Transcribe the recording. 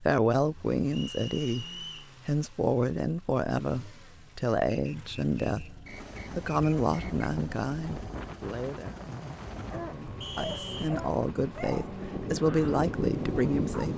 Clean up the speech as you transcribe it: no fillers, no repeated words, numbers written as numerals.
"Farewell, Queen," said he, "henceforward and forever, till age and death, the common lot of mankind, lay their hands upon you. In all good faith this will be likely to bring you safely.